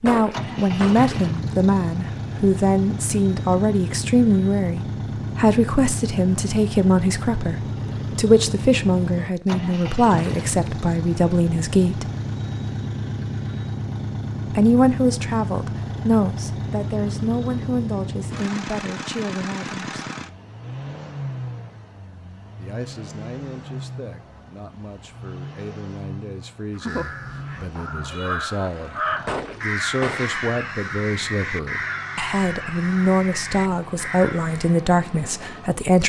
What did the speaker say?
Now, when he met him, the man, who then seemed already extremely weary, had requested him to take him on his crupper, to which the fishmonger had made no reply except by redoubling his gait. Anyone who has travelled knows that there is no one who indulges in better cheer than Islanders. The ice is 9 inches thick, not much for 8 or 9 days freezing, but it is very solid. The surface wet but very slippery. The head of an enormous dog was outlined in the darkness at the entrance